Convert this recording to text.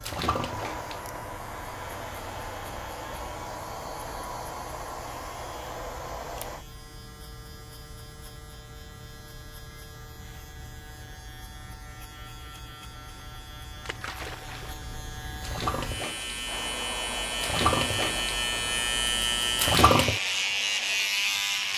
(no speech)